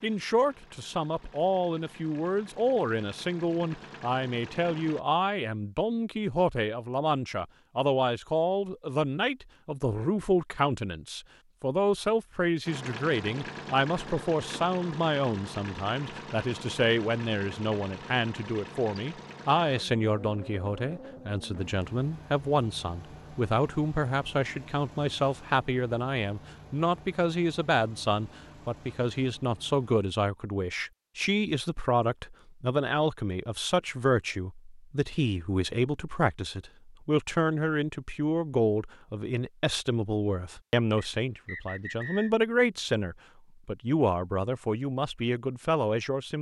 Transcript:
In short, to sum up all in a few words, or in a single one, I may tell you I am Don Quixote of La Mancha, otherwise called the Knight of the Rueful Countenance. For though self-praise is degrading, I must perforce sound my own sometimes, that is to say, when there is no one at hand to do it for me. I, Señor Don Quixote, answered the gentleman, have one son, without whom perhaps I should count myself happier than I am, not because he is a bad son, but because he is not so good as I could wish. She is the product of an alchemy of such virtue that he who is able to practice it will turn her into pure gold of inestimable worth. I am no saint, replied the gentleman, but a great sinner. But you are, brother, for you must be a good fellow, as your